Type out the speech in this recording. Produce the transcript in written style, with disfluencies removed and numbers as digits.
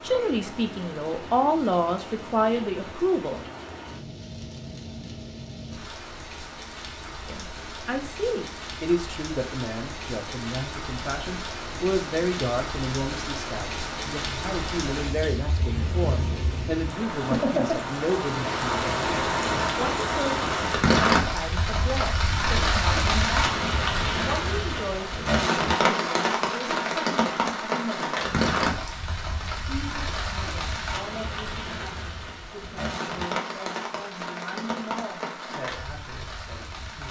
Generally speaking, though, all laws require the approval. I see. It is true that the man, Joachim Rank the Compassion, was very dark and enormously stout, yet highly human and very masculine in form, and the beautiful Marquise had no dignity whatever. Wonderful. Sometimes a breath can calm the mind. One who enjoys the beauty of women is convinced of another beauty. He hasn't all of this in him. Good God, though, oh, oh, blind them all. Said afterwards, said